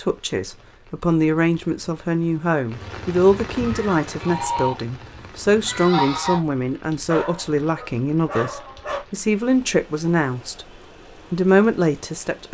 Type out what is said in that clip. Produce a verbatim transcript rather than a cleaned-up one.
touches upon the arrangements of her new home. With all the keen delight of nest building, so strong in some women and so utterly lacking in others, Miss Evelyn Tripp was announced, and a moment later stepped